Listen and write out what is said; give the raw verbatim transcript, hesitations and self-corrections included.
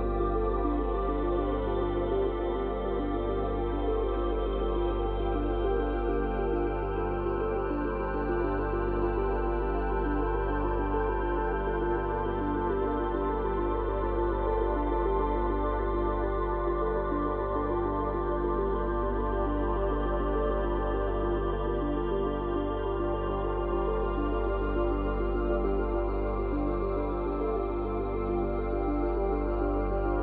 (no speech)